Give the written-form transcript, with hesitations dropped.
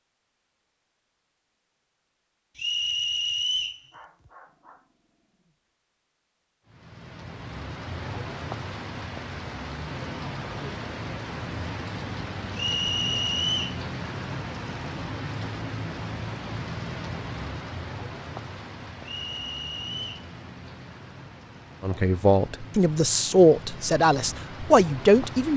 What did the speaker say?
Concave vault. Of the sort, said Alice. Why, you don't even